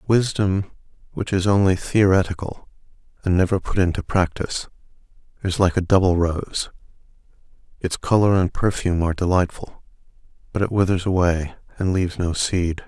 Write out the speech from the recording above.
Wisdom which is only theoretical and never put into practice is like a double rose. Its color and perfume are delightful, but it withers away and leaves no seed.